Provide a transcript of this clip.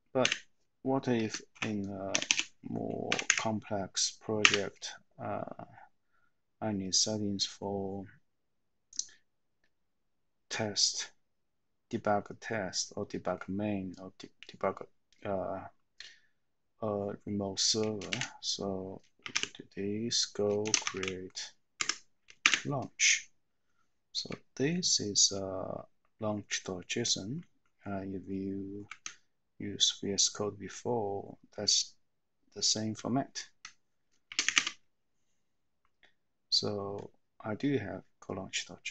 But what if in a more complex project, I need settings for test, debug test, or debug main, or debug remote server. So we do this, go create launch. So this is launch.json. If you use VS Code before, that's the same format. So I do have launch.json.